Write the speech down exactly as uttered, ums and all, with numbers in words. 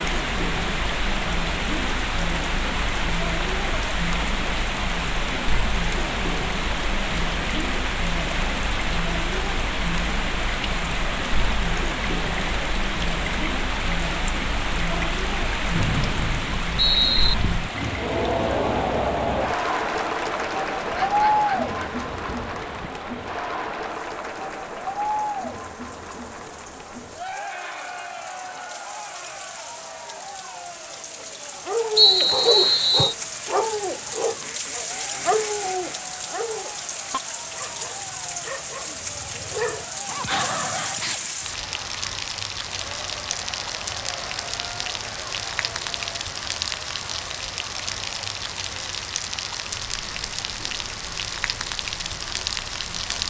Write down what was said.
(no speech)